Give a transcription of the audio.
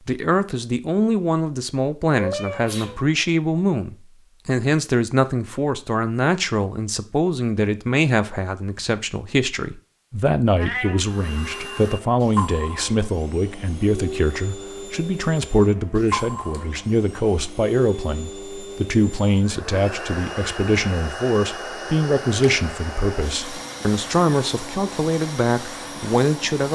The Earth is the only one of the small planets that has an appreciable moon, and hence there is nothing forced or unnatural in supposing that it may have had an exceptional history. That night, it was arranged that the following day Smith Oldwick and Beerta Kircher should be transported to British headquarters near the coast by aeroplane, the 2 planes attached to the expeditionary force being requisitioned for the purpose. And astronomers have calculated back when it should have